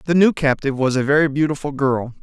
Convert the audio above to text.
The new captive was a very beautiful girl.